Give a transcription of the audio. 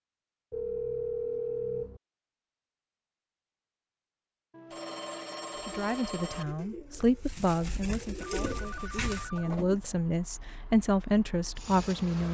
Drive into the town, sleep with bugs, and listen to all sorts of idiocy and loathsomeness, and self-interest offers me no